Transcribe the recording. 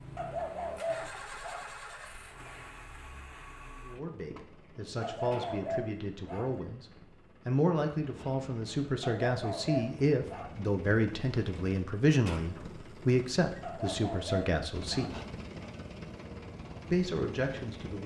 Or big, if such falls be attributed to whirlwinds, and more likely to fall from the Super Sargasso Sea if, though very tentatively and provisionally, we accept the Super Sargasso Sea. Base our objections to the